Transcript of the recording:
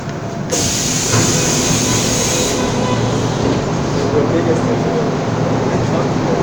(no speech)